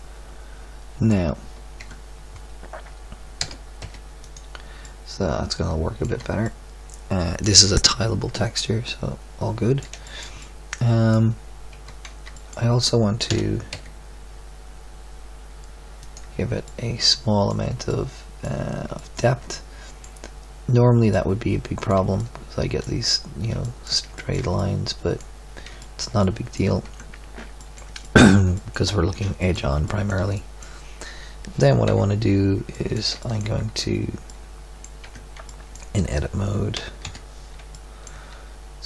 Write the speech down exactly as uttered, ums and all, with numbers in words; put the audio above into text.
Now, so that's going to work a bit better. Uh, this is a tileable texture, so all good. Um, I also want to give it a small amount of, uh, of depth. Normally that would be a big problem because I get these, you know, straight lines, but it's not a big deal because we're looking edge on primarily. Then what I want to do is I'm going to, in edit mode,